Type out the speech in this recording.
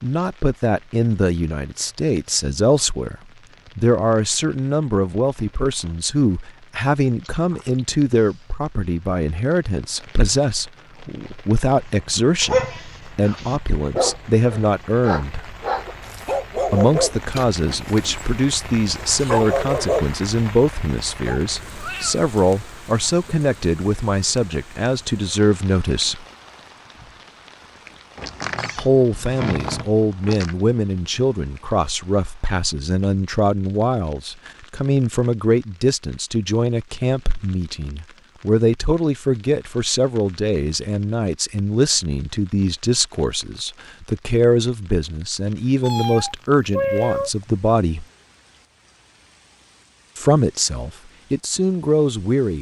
not put that in the United States as elsewhere. There are a certain number of wealthy persons who, having come into their property by inheritance, possess, without exertion and opulence they have not earned. Amongst the causes which produce these similar consequences in both hemispheres, several are so connected with my subject as to deserve notice. Whole families, old men, women, and children, cross rough passes and untrodden wilds, coming from a great distance to join a camp meeting, where they totally forget for several days and nights in listening to these discourses the cares of business and even the most urgent wants of the body. From itself, it soon grows weary